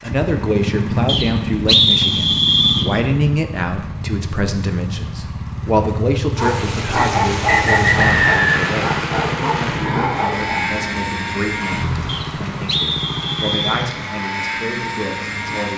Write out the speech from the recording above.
Another glacier plowed down through Lake Michigan, widening it out to its present dimensions. While the glacial drift was deposited with what is now part of the lake, one country moved farther and thus made them great land, uninhabited, while the ice behind it has carried the drift until it